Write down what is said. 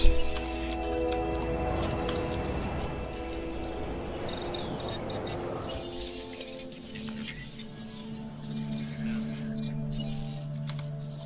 (no speech)